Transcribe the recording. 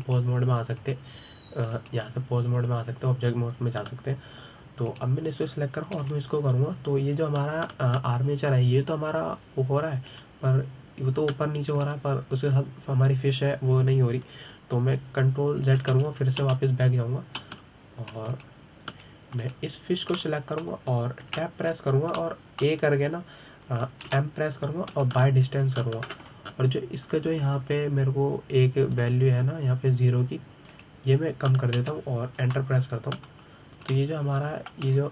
Pause mode में आ सकते हैं, यहाँ से पॉज मोड में आ सकते हैं, ऑब्जेक्ट मोड में जा सकते हैं। तो अब मैंने इसको सिलेक्ट करा और मैं इसको करूँगा तो ये जो हमारा आर्मेचर है ये तो हमारा वो हो रहा है, पर वो तो ऊपर नीचे हो रहा है, पर उसके साथ हमारी फिश है वो नहीं हो रही। तो मैं कंट्रोल Z करूँगा, फिर से वापस बैक जाऊँगा और मैं इस फिश को सिलेक्ट करूँगा और टैप प्रेस करूँगा और A करके ना M प्रेस करूँगा और बाय डिस्टेंस करूँगा। और जो इसका जो यहाँ पे मेरे को एक वैल्यू है ना यहाँ पे 0 की, ये मैं कम कर देता हूँ और एंटर प्रेस करता हूँ। तो ये जो हमारा ये जो